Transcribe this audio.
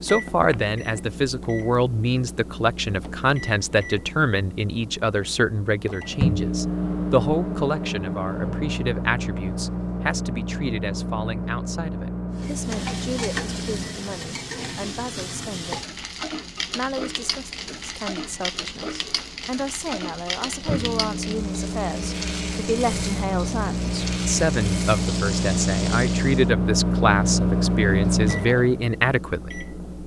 So far then as the physical world means the collection of contents that determine in each other certain regular changes, the whole collection of our appreciative attributes has to be treated as falling outside of it. This meant that Juliet was to give the money and Basil spend it. Mallow was disgusted with this candid selfishness. And I say, Mallow, I suppose all Aunt Selena's affairs could be left in hail silence. 7 of the first essay I treated of this class of experiences very inadequately.